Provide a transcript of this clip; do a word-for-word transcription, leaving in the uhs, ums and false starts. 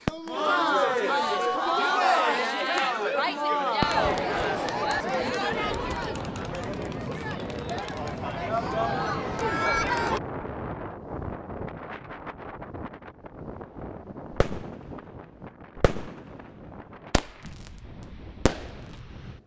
Come on. Do it. Write it down.